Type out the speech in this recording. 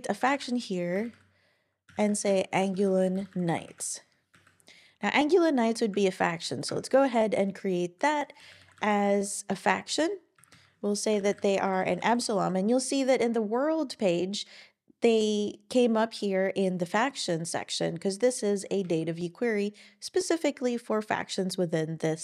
a faction here and say Angulan Knights. Now, Angulan Knights would be a faction, so let's go ahead and create that as a faction. We'll say that they are an Absalom, and you'll see that in the world page, they came up here in the faction section because this is a data view query specifically for factions within this